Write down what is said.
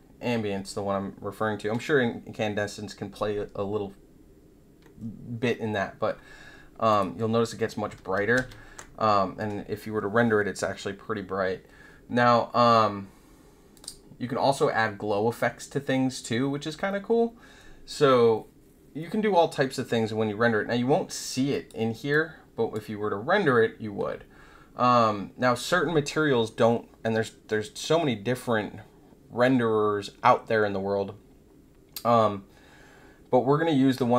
ambient's the one I'm referring to. I'm sure incandescence can play a little bit in that, but you'll notice it gets much brighter. And if you were to render it, it's actually pretty bright. Now, you can also add glow effects to things too, which is kind of cool. So you can do all types of things when you render it. Now, you won't see it in here, but if you were to render it, you would. Now, certain materials don't, and there's so many different renderers out there in the world. But we're going to use the one